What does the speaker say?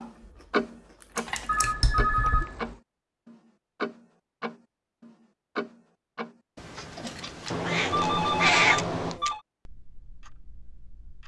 (no speech)